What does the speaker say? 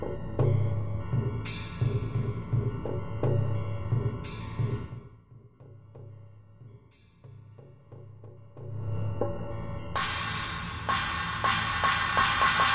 (no speech)